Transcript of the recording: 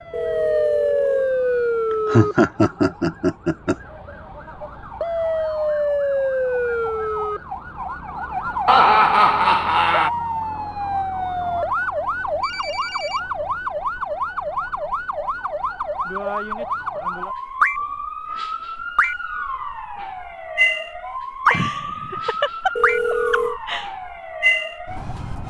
Dua unit ambulan.